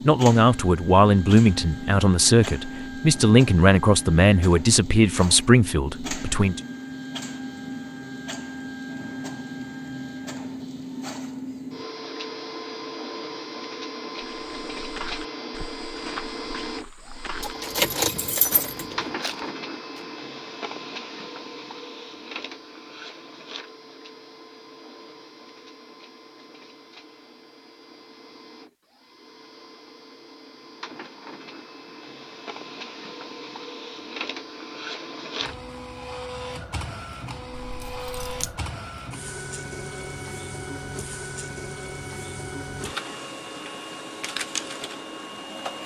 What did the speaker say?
Not long afterward, while in Bloomington, out on the circuit, Mr. Lincoln ran across the man who had disappeared from Springfield between